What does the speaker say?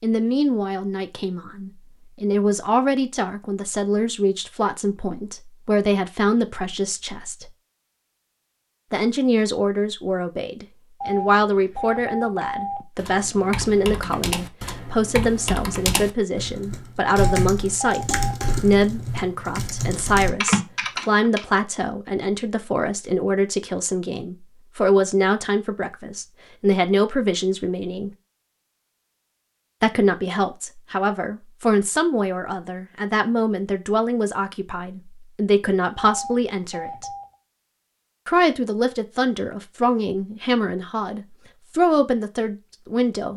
In the meanwhile, night came on, and it was already dark when the settlers reached Flotsam Point, where they had found the precious chest. The engineer's orders were obeyed, and while the reporter and the lad, the best marksmen in the colony, posted themselves in a good position, but out of the monkey's sight, Nib, Pencroft, and Cyrus climbed the plateau and entered the forest in order to kill some game, for it was now time for breakfast, and they had no provisions remaining. That could not be helped, however, for in some way or other, at that moment their dwelling was occupied, and they could not possibly enter it. Cried through the lifted thunder of thronging hammer and hod, "Throw open the third window,